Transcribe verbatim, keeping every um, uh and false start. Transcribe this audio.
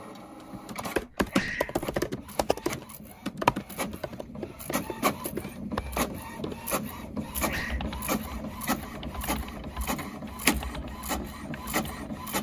(no speech)